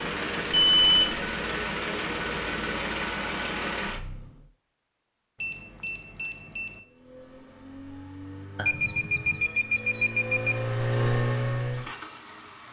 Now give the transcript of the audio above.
(no speech)